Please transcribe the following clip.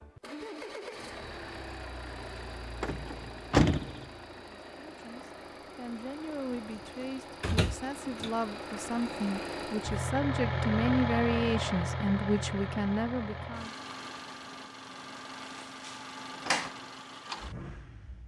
Can genuinely be traced to excessive love for something which is subject to many variations and which we can never become.